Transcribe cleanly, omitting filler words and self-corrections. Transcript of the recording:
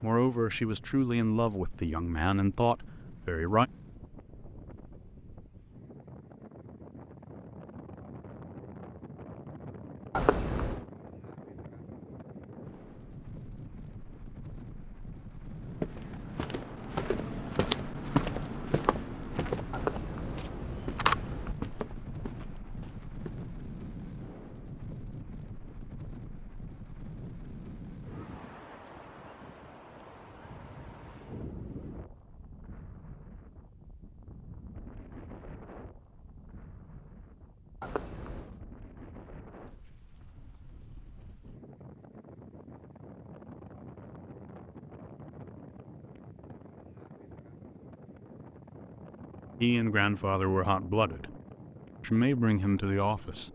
Moreover, she was truly in love with the young man and thought, very right, he and grandfather were hot-blooded, which may bring him to the office.